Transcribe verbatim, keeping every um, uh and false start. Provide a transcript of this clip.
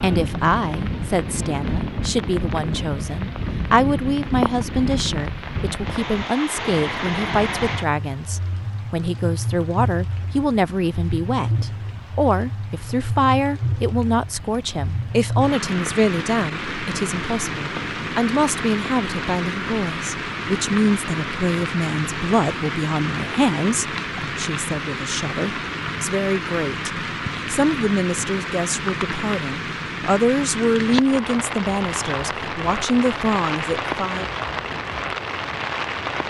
"And if I," said Stanley, "should be the one chosen, I would weave my husband a shirt which will keep him unscathed when he fights with dragons. When he goes through water, he will never even be wet. Or, if through fire, it will not scorch him." "If Oniton is really damp, it is impossible, and must be inhabited by little boys." "Which means that a brave man's blood will be on my hands," she said with a shudder. "It's very great." Some of the minister's guests were departing. Others were leaning against the banisters, watching the throng as it filed.